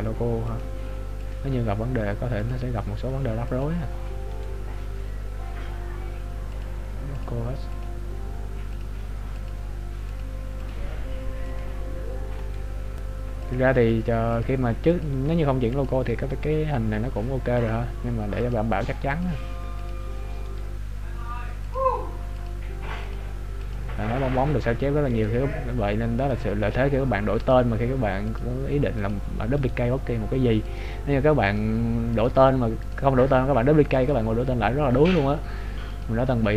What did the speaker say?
Sudoku ha. Nếu như gặp vấn đề có thể nó sẽ gặp một số vấn đề rắc rối ha. Thực ra thì khi mà nếu như không chuyển logo thì cái hình này nó cũng ok rồi ha, nhưng mà để đảm bảo chắc chắn nó bong bóng được sao chép rất là nhiều, vậy nên đó là sự lợi thế khi các bạn đổi tên mà khi các bạn có ý định làm duplicate bất kỳ một cái gì. Nếu như các bạn đổi tên mà không đổi tên các bạn duplicate, các bạn ngồi đổi tên lại rất là đuối luôn á. Mình đã từng bị